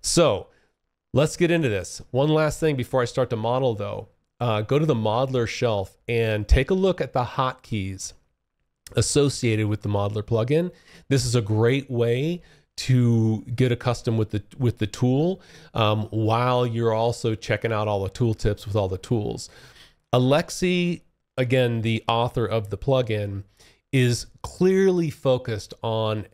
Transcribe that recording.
So let's get into this. One last thing before I start to model though, go to the modeler shelf and take a look at the hotkeys associated with the modeler plugin. This is a great way to get accustomed with the tool while you're also checking out all the tooltips with all the tools. Alexi, again, the author of the plugin, is clearly focused on